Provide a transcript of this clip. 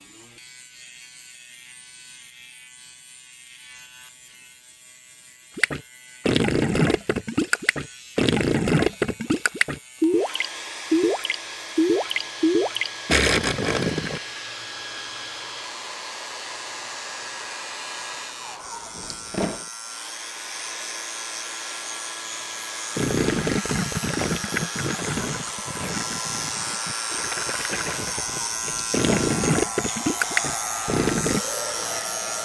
(no speech)